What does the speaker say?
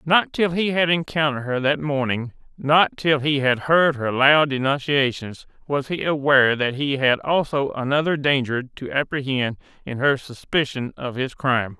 Not till he had encountered her that morning, not till he had heard her loud denunciations, was he aware that he had also another danger to apprehend in her suspicion of his crime.